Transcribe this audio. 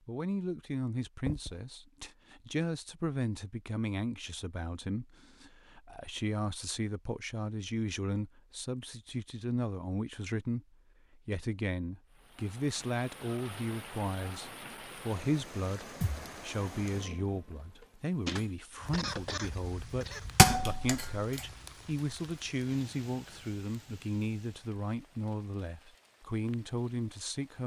But when he looked in on his princess, just to prevent her becoming anxious about him, she asked to see the potsherd as usual and substituted another on which was written, "Yet again, give this lad all he requires, for his blood shall be as your blood." They were really frightful to behold, but, plucking up courage, he whistled a tune as he walked through them, looking neither to the right nor the left. The Queen told him to seek her